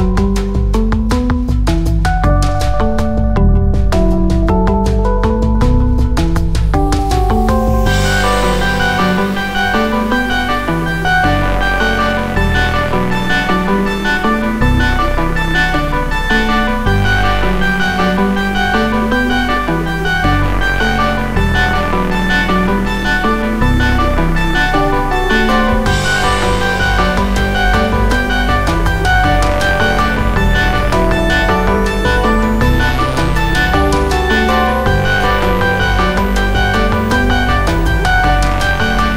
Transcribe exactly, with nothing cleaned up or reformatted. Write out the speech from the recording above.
(no speech)